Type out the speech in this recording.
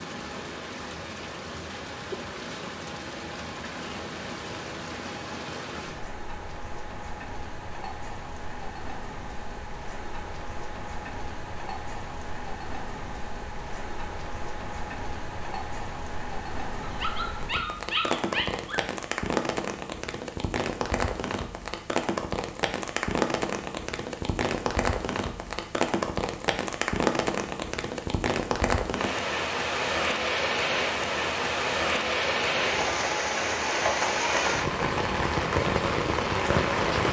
(no speech)